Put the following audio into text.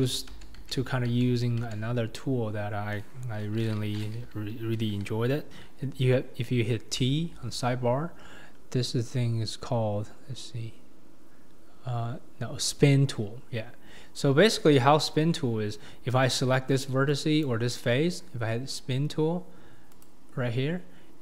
to kind of using another tool that I really enjoyed it. If you hit T on sidebar, this thing is called, let's see, spin tool. Yeah. So basically how spin tool is, if I select this vertex or this face, if I hit spin tool right here,